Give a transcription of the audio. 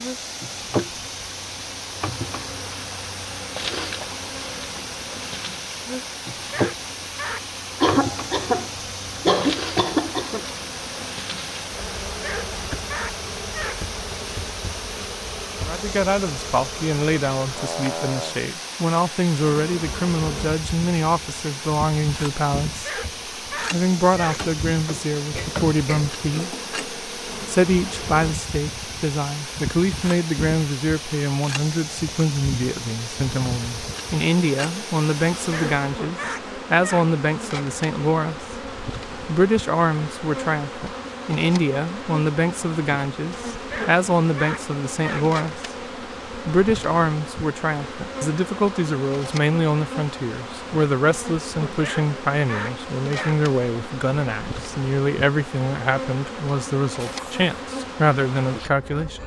Get out of his balcony and lay down to sleep in the shade. When all things were ready, the criminal judge and many officers belonging to the palace, having brought out the Grand Vizier with the 40 bum feet, set each by the stake design. The Caliph made the Grand Vizier pay him 100 sequins immediately and sent him away. In India, on the banks of the Ganges, as on the banks of the St. Lawrence, British arms were triumphant. In India, on the banks of the Ganges, as on the banks of the St. Lawrence, British arms were triumphant. The difficulties arose mainly on the frontiers, where the restless and pushing pioneers were making their way with gun and axe. Nearly everything that happened was the result of chance, rather than of calculation.